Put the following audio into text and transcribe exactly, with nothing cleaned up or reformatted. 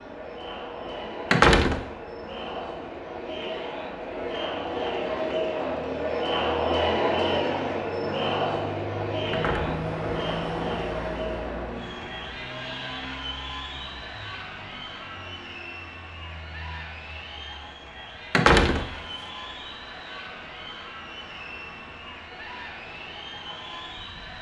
(no speech)